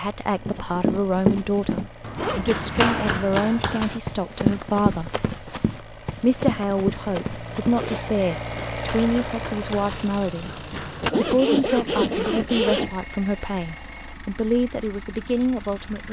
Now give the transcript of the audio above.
had to act the part of a Roman daughter and give strength out of her own scanty stock to her father. Mr. Hale would hope, but not despair, between the attacks of his wife's malady. He pulled himself up in every respite from her pain, and believed that it was the beginning of ultimate